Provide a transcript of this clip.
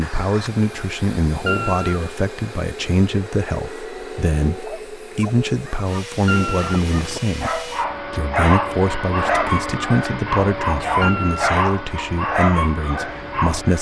The powers of nutrition in the whole body are affected by a change of the health. Then, even should the power of forming blood remain the same, the organic force by which the constituents of the blood are transformed in the cellular tissue and membranes must necessarily